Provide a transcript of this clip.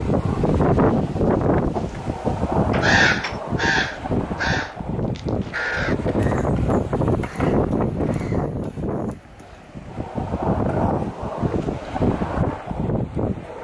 (no speech)